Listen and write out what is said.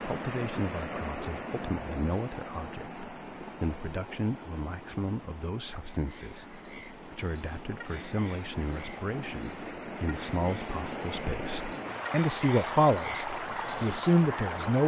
Cultivation of our crops has ultimately no other object than the production of a maximum of those substances which are adapted for assimilation and respiration in the smallest possible space. And to see what follows, we assume that there is no